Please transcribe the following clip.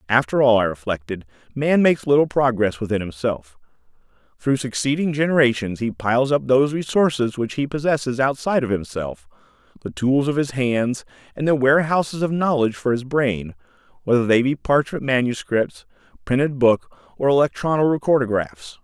After all, I reflected, man makes little progress within himself. Through succeeding generations, he piles up those resources which he possesses outside of himself, the tools of his hands, and the warehouses of knowledge for his brain, whether they be parchment manuscripts, printed book, or electronal recordographs.